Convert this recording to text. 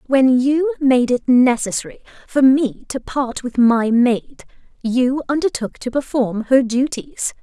When you made it necessary for me to part with my maid, you undertook to perform her duties.